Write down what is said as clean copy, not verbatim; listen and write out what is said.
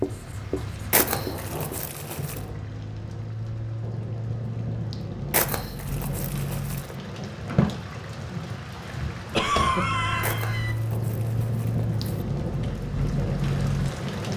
(no speech)